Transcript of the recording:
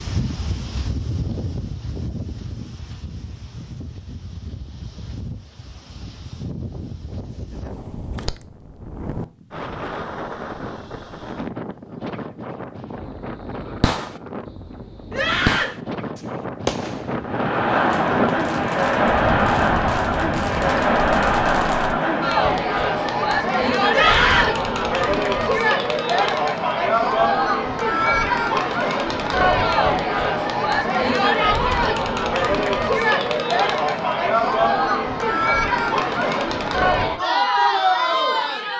(no speech)